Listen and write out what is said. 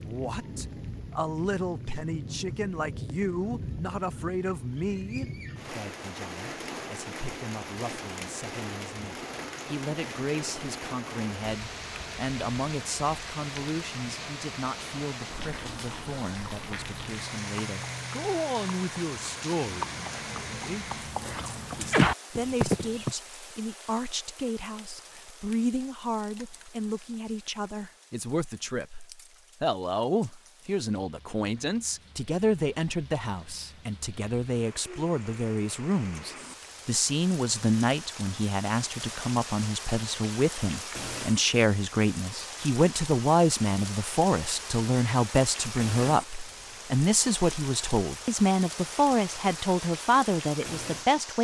What? A little penny chicken like you, not afraid of me? Cried Pajama, as he picked him up roughly and set him on his neck. He let it grace his conquering head, and among its soft convolutions he did not feel the prick of the thorn that was to pierce him later. Go on with your story, Mary. Then they stood in the arched gatehouse, breathing hard and looking at each other. It's worth the trip. Hello, here's an old acquaintance. Together they entered the house, and together they explored the various rooms. The scene was the night when he had asked her to come up on his pedestal with him and share his greatness. He went to the wise man of the forest to learn how best to bring her up, and this is what he was told. The wise man of the forest had told her father that it was the best way